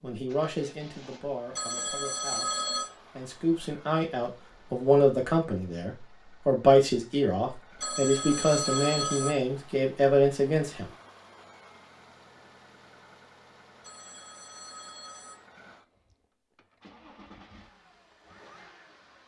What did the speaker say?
when he rushes into the bar of a public house and scoops an eye out of one of the company there, or bites his ear off, it is because the man he names gave evidence against him.